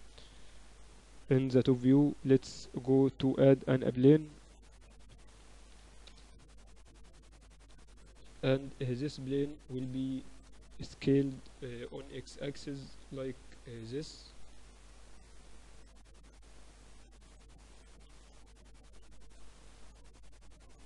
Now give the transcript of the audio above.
In the top view, let's go to add an airplane, and this plane will be scaled on x-axis like this.